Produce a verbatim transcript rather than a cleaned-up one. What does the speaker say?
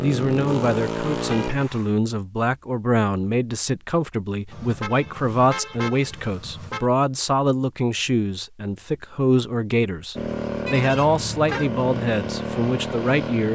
These were known by their coats and pantaloons of black or brown, made to sit comfortably, with white cravats and waistcoats, broad, solid-looking shoes, and thick hose or gaiters. They had all slightly bald heads, from which the right ear